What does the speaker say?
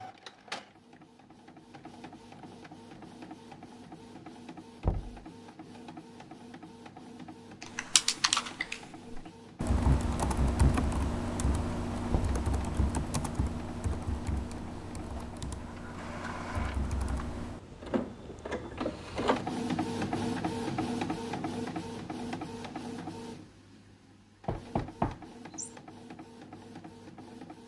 (no speech)